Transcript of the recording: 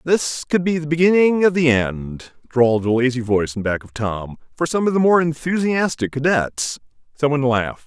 "This could be the beginning of the end," drawled a lazy voice in back of Tom, for some of the more enthusiastic cadets. Someone laughed.